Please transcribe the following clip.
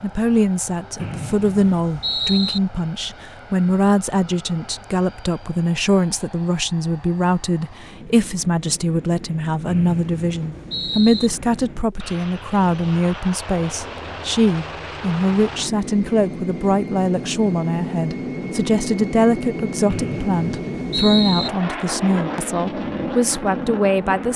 Napoleon sat at the foot of the knoll, drinking punch, when Murad's adjutant galloped up with an assurance that the Russians would be routed if His Majesty would let him have another division. Amid the scattered property and the crowd in the open space, she, in her rich satin cloak with a bright lilac shawl on her head, suggested a delicate exotic plant thrown out onto the snow. The castle was swept away by the